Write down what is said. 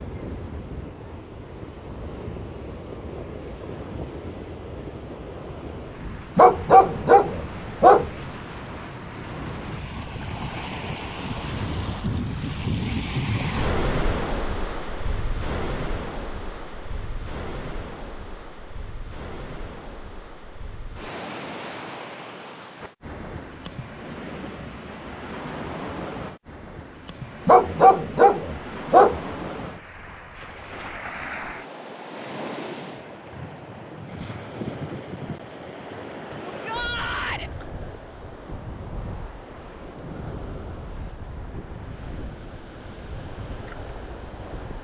(no speech)